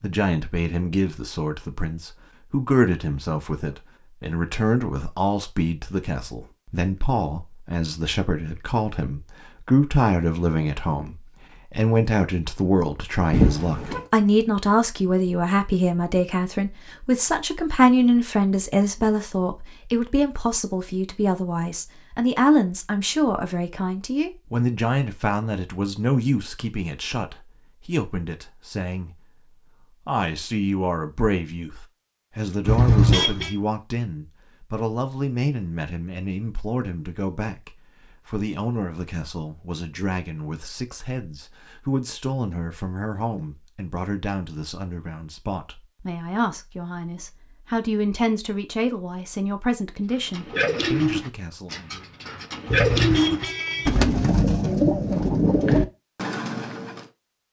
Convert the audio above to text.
The giant bade him give the sword to the prince, who girded himself with it, and returned with all speed to the castle. Then Paul, as the shepherd had called him, grew tired of living at home, and went out into the world to try his luck. I need not ask you whether you are happy here, my dear Catherine. With such a companion and friend as Isabella Thorpe, it would be impossible for you to be otherwise, and the Allens, I'm sure, are very kind to you. When the giant found that it was no use keeping it shut, he opened it, saying, "I see you are a brave youth." As the door was opened, he walked in, but a lovely maiden met him and implored him to go back, for the owner of the castle was a dragon with 6 heads, who had stolen her from her home and brought her down to this underground spot. May I ask, your highness, how do you intend to reach Edelweiss in your present condition? Change the castle.